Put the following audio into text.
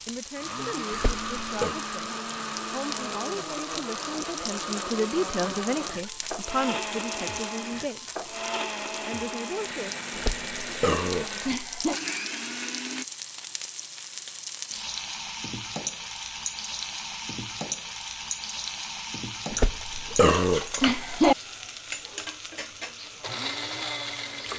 In return for the news which described the case, Holmes was always ready to listen with attention to the details of any case upon which the detective was engaged, and was able to...